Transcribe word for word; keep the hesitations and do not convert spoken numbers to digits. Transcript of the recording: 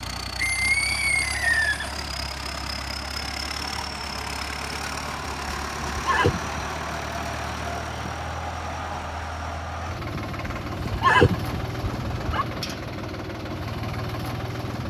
(no speech)